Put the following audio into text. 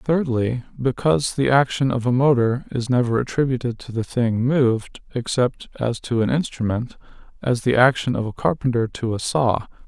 Thirdly, because the action of a motor is never attributed to the thing moved, except as to an instrument, as the action of a carpenter to a saw,